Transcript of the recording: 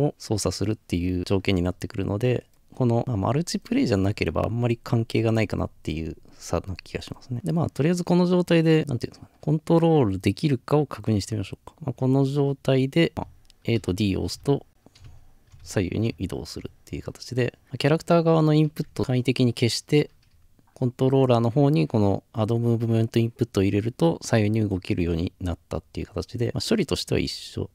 を操作するっていう条件になってくるので、このマルチプレイじゃなければあんまり関係がないかなっていう差な気がしますね。で、とりあえずこの状態で、なんていうんですかね、コントロールできるかを確認してみましょうか。この状態で、A と D を押すと、左右に移動するっていう形で、キャラクター側のインプットを簡易的に消して、コントローラーの方にこの Add Movement インプットを入れると左右に動けるようになったっていう形で、処理としては一緒